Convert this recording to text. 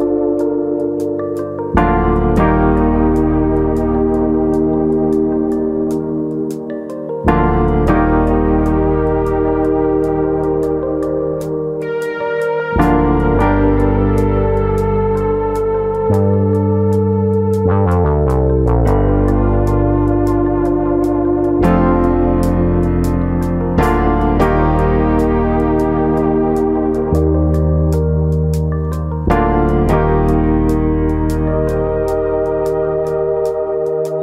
(no speech)